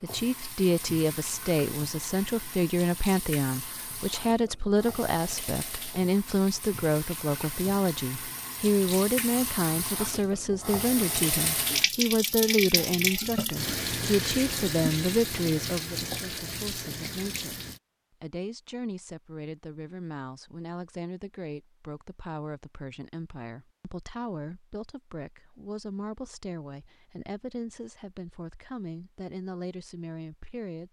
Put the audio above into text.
The chief deity of a state was a central figure in a pantheon, which had its political aspect and influenced the growth of local theology. He rewarded mankind for the services they rendered to him. He was their leader and instructor. He achieved for them the victories over the destructive forces of nature. A day's journey separated the river mouths when Alexander the Great broke the power of the Persian Empire. The Temple Tower, built of brick, was a marble stairway, and evidences have been forthcoming that in the later Sumerian period